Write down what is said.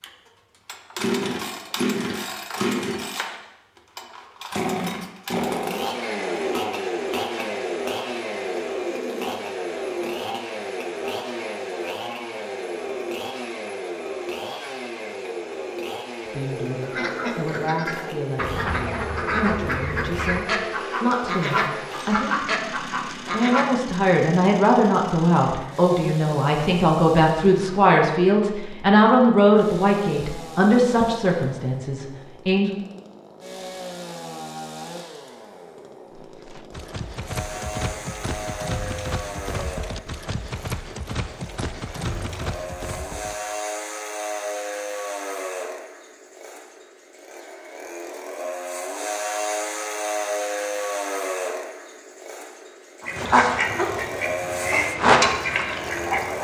Not today. I'm almost tired, and I'd rather not go out. Oh, do you know, I think I'll go back through the Squire's fields and out on the road at the White Gate. Under such circumstances, Angel...